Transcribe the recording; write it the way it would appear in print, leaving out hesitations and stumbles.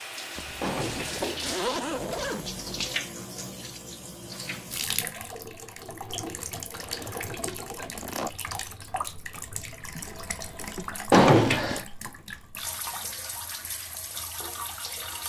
(no speech)